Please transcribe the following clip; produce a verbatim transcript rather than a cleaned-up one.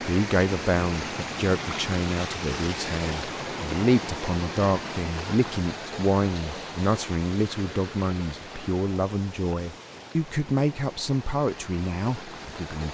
He gave a bound that jerked the chain out of Edward's hand, and leaped upon the dark thing, licking it, whining, and uttering little dog moans of pure love and joy. "You could make up some poetry now," Edward